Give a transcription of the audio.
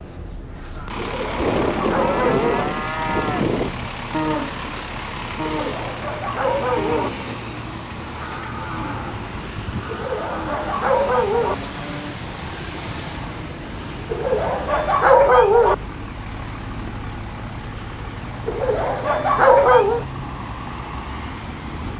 (no speech)